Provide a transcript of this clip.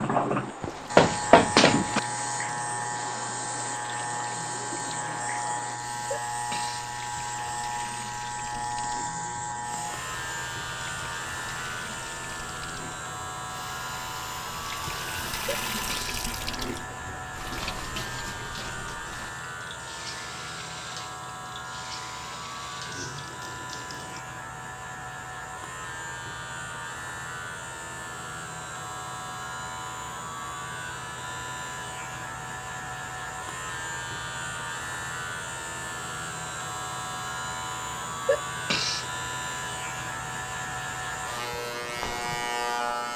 (no speech)